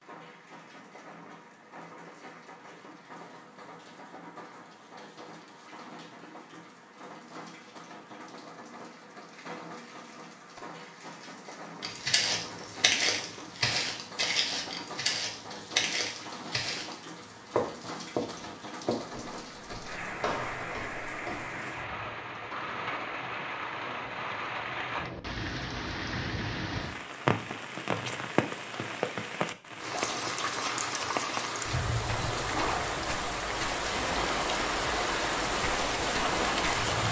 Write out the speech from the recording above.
(no speech)